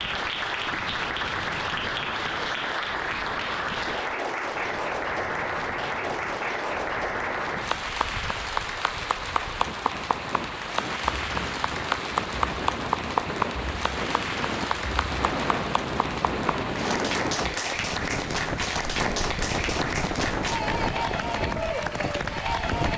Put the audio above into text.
(no speech)